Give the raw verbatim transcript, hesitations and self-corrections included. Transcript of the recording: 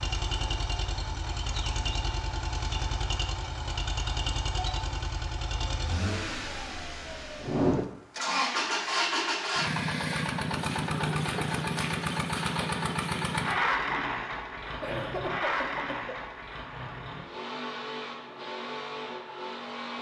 (no speech)